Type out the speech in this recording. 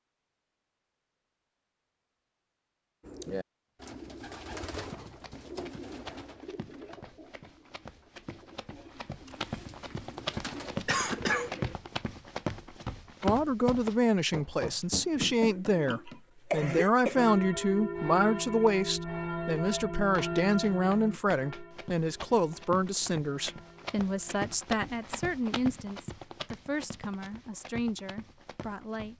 Yeah. I ought to go to the vanishing place and see if she ain't there. And there I found you two, mired to the waist, and Mr. Parrish dancing round and fretting, and his clothes burned to cinders. And was such that at certain instants the first comer, a stranger, brought light.